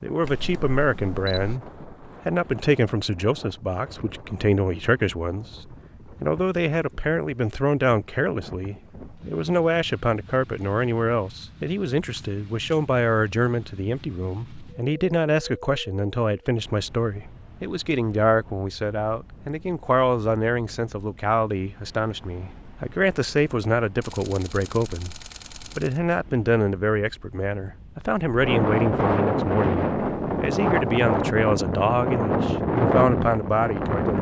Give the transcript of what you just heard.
They were of a cheap American brand, had not been taken from Sir Joseph's box, which contained only Turkish ones, and although they had apparently been thrown down carelessly, there was no ash upon the carpet nor anywhere else. That he was interested was shown by our adjournment to the empty room, and he did not ask a question until I had finished my story. It was getting dark when we set out, and again Quarles's unerring sense of locality astonished me. I grant the safe was not a difficult one to break open, but it had not been done in a very expert manner. I found him ready and waiting for me next morning, as eager to be on the trail as a dog in which, when found upon the body to identify